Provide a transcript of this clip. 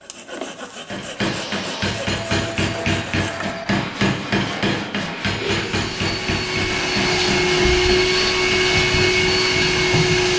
(no speech)